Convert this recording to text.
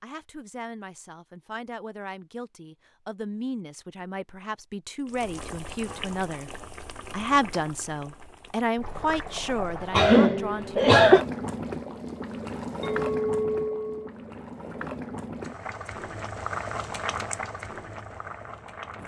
I have to examine myself and find out whether I am guilty of the meanness which I might perhaps be too ready to impute to another. I have done so, and I am quite sure that I am not drawn to